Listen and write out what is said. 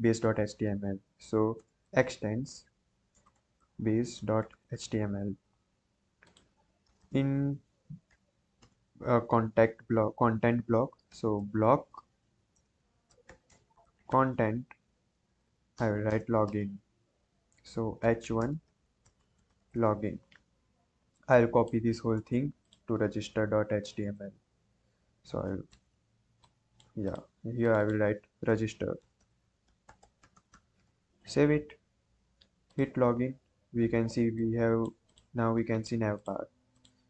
base.html. So extends base.html. In content block, so block content, I will write login. So h1 login. I'll copy this whole thing to register.html. So here I will write register. Save it, hit login. We can see we can see nav bar.